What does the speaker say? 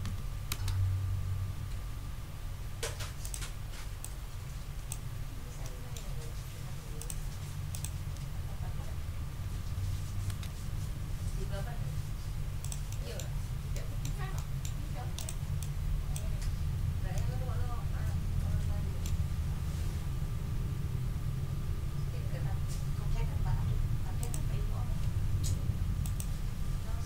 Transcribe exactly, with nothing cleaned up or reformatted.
(no speech)